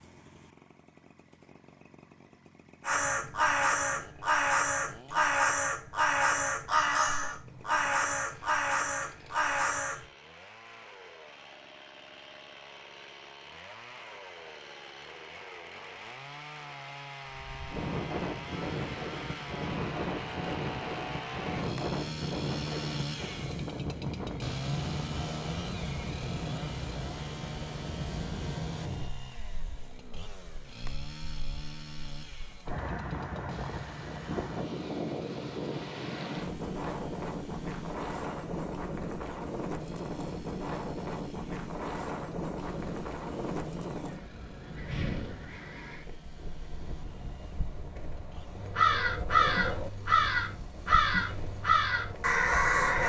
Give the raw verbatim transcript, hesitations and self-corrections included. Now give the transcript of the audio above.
(no speech)